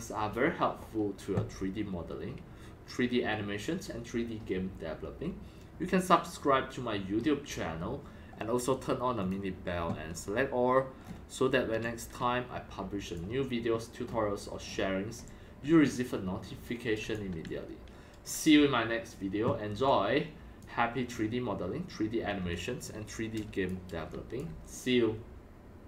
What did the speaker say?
are very helpful to your 3D modeling, 3D animations, and 3D game developing. You can subscribe to my YouTube channel and also turn on the mini bell and select all, so that when next time I publish a new videos, tutorials, or sharings, you receive a notification immediately. See you in my next video. Enjoy! Happy 3D modeling, 3D animations, and 3D game developing. See you!